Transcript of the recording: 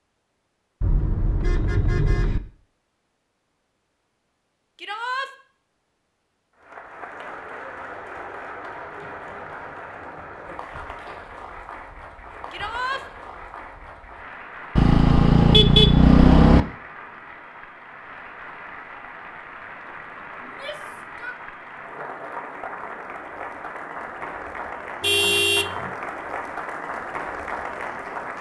Get off! Get off!